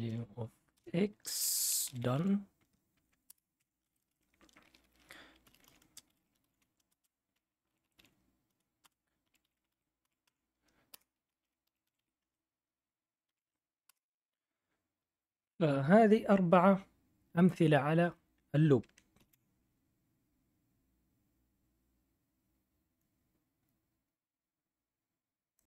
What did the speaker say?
value of x, done. هذه 4 أمثلة على اللوب.